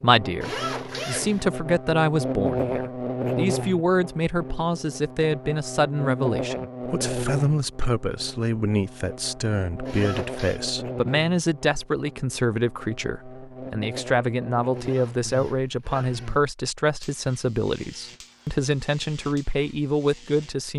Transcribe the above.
My dear, you seem to forget that I was born here. These few words made her pause as if they had been a sudden revelation. What fathomless purpose lay beneath that stern, bearded face? But man is a desperately conservative creature, and the extravagant novelty of this outrage upon his purse distressed his sensibilities. His intention to repay evil with good to seem